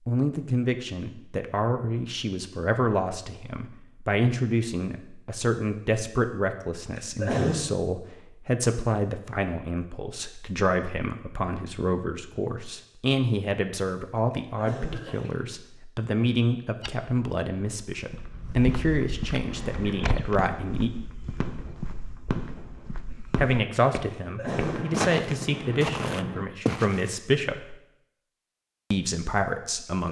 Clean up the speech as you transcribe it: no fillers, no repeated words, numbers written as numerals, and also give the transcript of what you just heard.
only the conviction that already she was forever lost to him, by introducing a certain desperate recklessness into his soul, had supplied the final impulse to drive him upon his rover's course. And he had observed all the odd particulars of the meeting of Captain Blood and Miss Bishop, and the curious change that meeting had wrought in each. Having exhausted him, he decided to seek additional information from Miss Bishop. Thieves and pirates among